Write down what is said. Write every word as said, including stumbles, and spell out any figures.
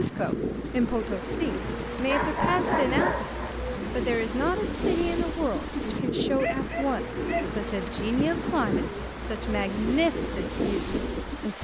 Cusco, in Potosi, may surpass it in altitude, but there is not a city in the world which can show at once such a genial climate, such magnificent views, and